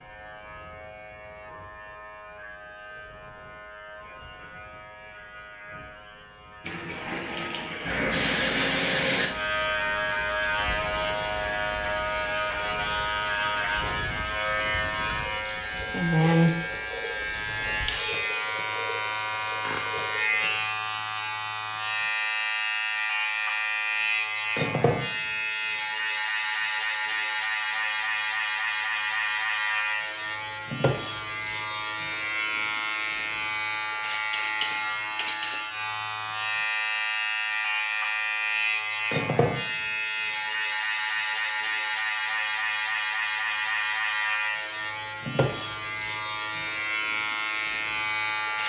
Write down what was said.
And then